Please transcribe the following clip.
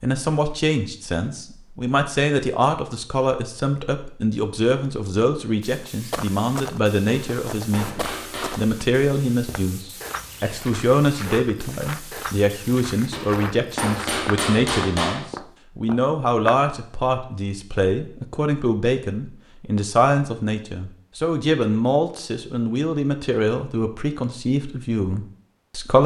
In a somewhat changed sense, we might say that the art of the scholar is summed up in the observance of those rejections demanded by the nature of his metre, the material he must use. Exclusiones debitae, the exclusions or rejections which nature demands. We know how large a part these play, according to Bacon, in the science of nature. So Gibbon molds his unwieldy material to a preconceived view.